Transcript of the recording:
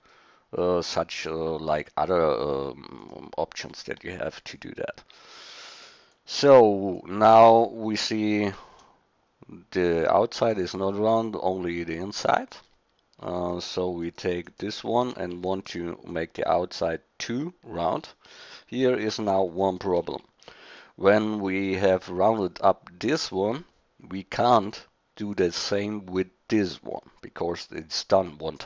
such like other options that you have to do that. So now we see the outside is not round, only the inside. So we take this one and want to make the outside 2 round. Here is now one problem. When we have rounded up this one, we can't do the same with this one because it's done one